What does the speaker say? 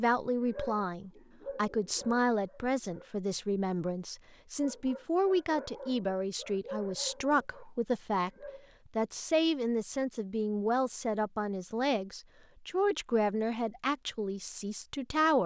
devoutly replying, I could smile at present for this remembrance, since before we got to Ebury Street I was struck with the fact that, save in the sense of being well set up on his legs, George Grosvenor had actually ceased to tower.